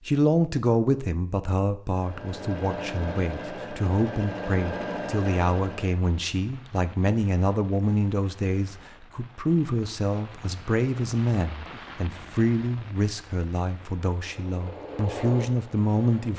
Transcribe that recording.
She longed to go with him, but her part was to watch and wait, to hope and pray, till the hour came when she, like many another woman in those days, could prove herself as brave as a man, and freely risk her life for those she loved. The confusion of the moment